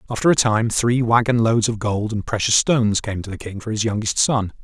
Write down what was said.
After a time, 3 wagon loads of gold and precious stones came to the king for his youngest son.